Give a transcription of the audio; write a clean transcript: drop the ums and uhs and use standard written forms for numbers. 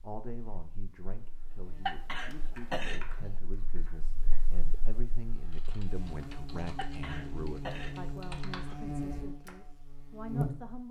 All day long he drank till he was too sweet to attend to his business, and everything in the kingdom went to wreck and ruin. Right well knows the princess Why not the humble